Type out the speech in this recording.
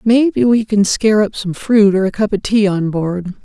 Maybe we can scare up some fruit or a cup of tea on board.